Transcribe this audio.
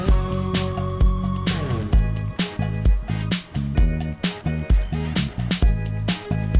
(no speech)